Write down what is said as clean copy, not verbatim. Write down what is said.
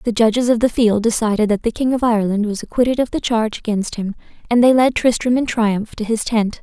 The judges of the field decided that the King of Ireland was acquitted of the charge against him, and they led Tristram in triumph to his tent.